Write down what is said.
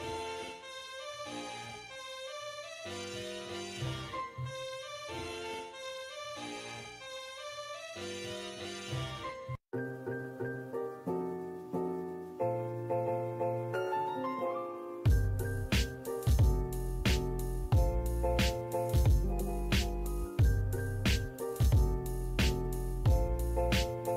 (no speech)